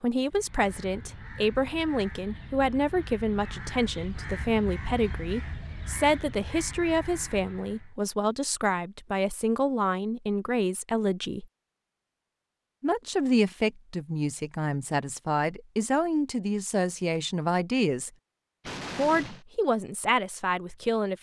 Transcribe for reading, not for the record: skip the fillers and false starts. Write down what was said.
When he was president, Abraham Lincoln, who had never given much attention to the family pedigree, said that the history of his family was well described by a single line in Gray's Elegy. Much of the effect of music, I am satisfied, is owing to the association of ideas. Ford, he wasn't satisfied with killing a